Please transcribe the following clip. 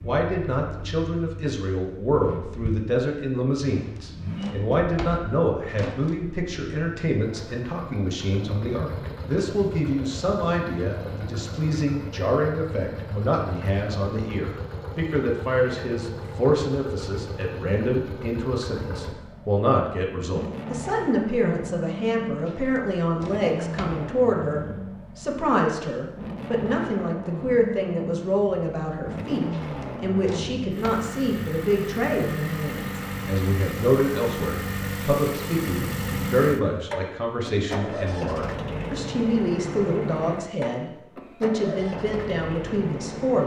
Why did not the children of Israel whirl through the desert in limousines? And why did not Noah have moving picture entertainments and talking machines on the ark? This will give you some idea of the displeasing, jarring effect monotony has on the ear. Speaker that fires his force and emphasis at random into a sentence will not get resolved. The sudden appearance of a hamper apparently on legs coming toward her surprised her, but nothing like the queer thing that was rolling about her feet, in which she could not see for the big tray in her hands. As we have noted elsewhere, public speaking is very much like conversation and wine. First he released the little dog's head, which had been bent down between his forelegs.